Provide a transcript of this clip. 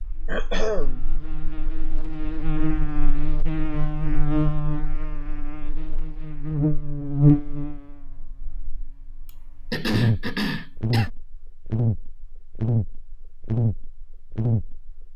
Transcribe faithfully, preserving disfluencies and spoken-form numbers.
(no speech)